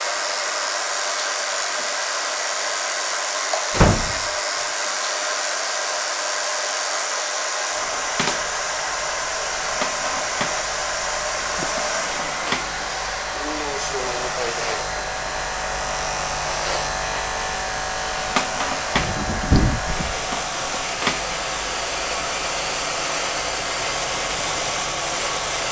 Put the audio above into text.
(no speech)